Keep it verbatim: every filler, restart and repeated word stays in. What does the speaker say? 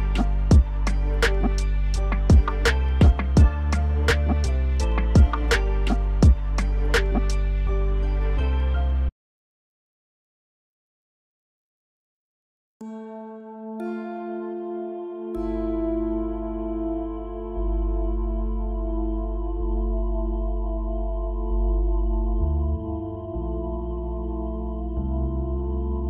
(no speech)